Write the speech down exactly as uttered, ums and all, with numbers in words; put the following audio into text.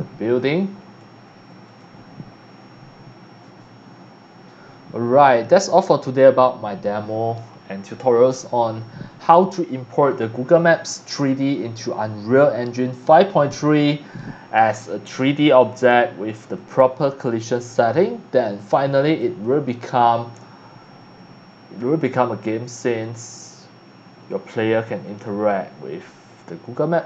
building. Alright, that's all for today about my demo and tutorials on how to import the Google Maps three D into Unreal Engine five point three as a three D object with the proper collision setting. Then finally it will become it will become a game since your player can interact with the Google Maps